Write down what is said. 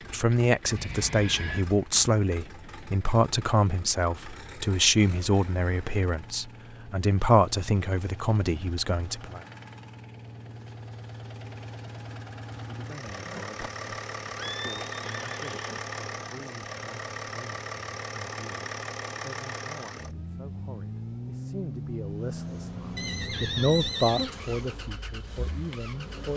From the exit of the station he walked slowly, in part to calm himself, to assume his ordinary appearance, and in part to think over the comedy he was going to play. So horrid. He seemed to be a listless man, with no thought for the future, or even for